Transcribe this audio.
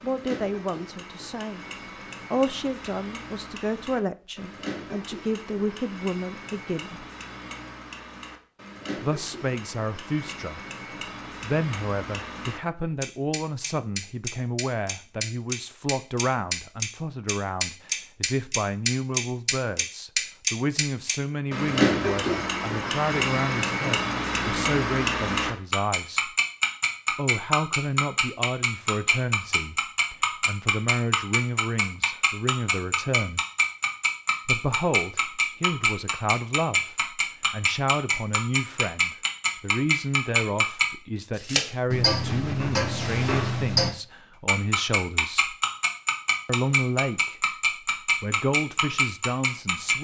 nor did they want her to say. All she had done was to go to a lecture and to give the wicked woman a guinea. Thus spake Zarathustra. Then, however, it happened that all on a sudden he became aware that he was flocked around and fluttered around as if by innumerable birds. The whizzing of so many wings, however, and the crowding around his head was so great that he shut his eyes. Oh, how could I not be ardent for eternity, and for the marriage ring of rings, the ring of the return? But behold, here it was a cloud of love, and showered upon a new friend. The reason thereof is that he carrieth too many extraneous things on his shoulders. Along the lake, where goldfishes dance and swim,